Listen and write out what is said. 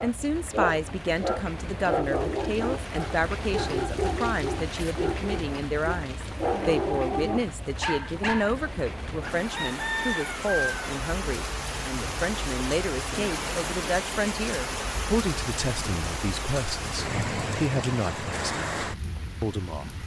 And soon spies began to come to the governor with tales and fabrications of the crimes that she had been committing in their eyes. They bore witness that she had given an overcoat to a Frenchman who was cold and hungry, and the Frenchman later escaped over the Dutch frontier. According to the testimony of these persons, he had a knife in his hand. Voldemort